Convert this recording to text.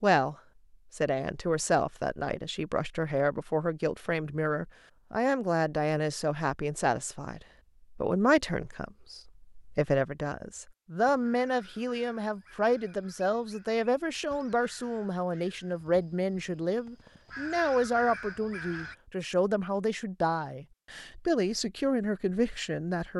"Well," said Anne to herself that night as she brushed her hair before her gilt-framed mirror, "I am glad Diana is so happy and satisfied. But when my turn comes, if it ever does—" "The men of Helium have prided themselves that they have ever shown Barsoom how a nation of red men should live. Now is our opportunity to show them how they should die." Billy, secure in her conviction that her